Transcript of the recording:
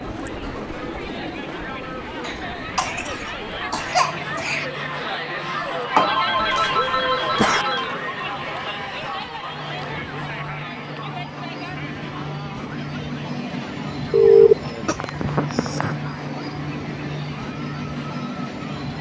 (no speech)